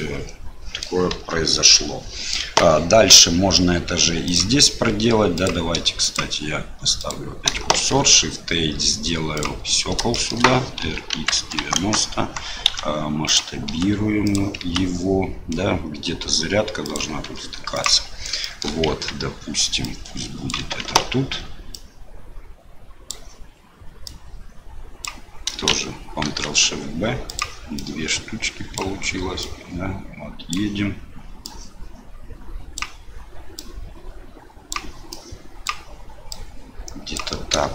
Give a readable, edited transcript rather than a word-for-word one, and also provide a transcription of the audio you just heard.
такое произошло. Дальше можно это же и здесь проделать. Да, давайте, кстати, я поставлю опять курсор, Shift-H, сделаю circle сюда, RX90, масштабируем его, да, где-то зарядка должна тут втыкаться. Вот, допустим, пусть будет это тут. Тоже Ctrl-Shift-B, 2 штучки получилось, да, вот, едем. Где-то так.